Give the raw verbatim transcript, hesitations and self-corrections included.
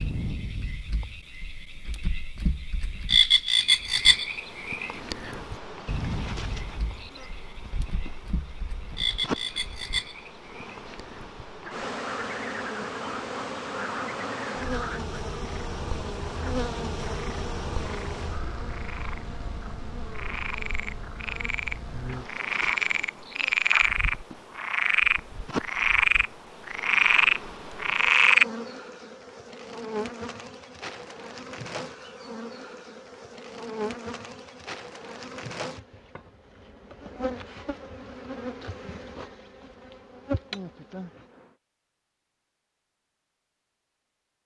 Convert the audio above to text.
Oh putain.